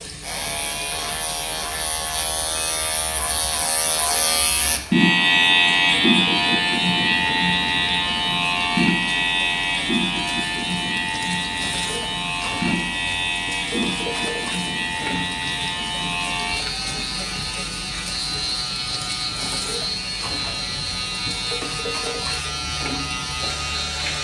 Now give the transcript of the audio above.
(no speech)